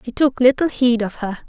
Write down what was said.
He took little heed of her.